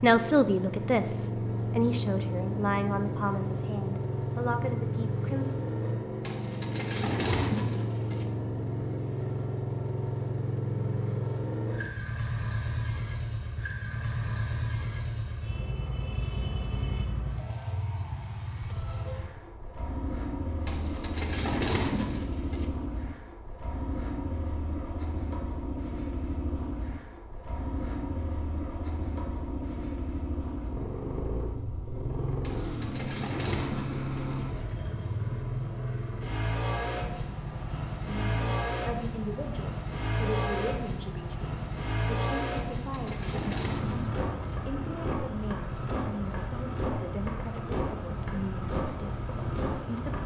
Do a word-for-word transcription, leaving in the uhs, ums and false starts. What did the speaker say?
Now, Sylvie, look at this." And he showed her, lying on the palm of his hand, a locket of a deep crimson. Individual, it is religion to be true. The kings of society are influence of mayors and the Republic of the Democratic Republic in the United States. Into the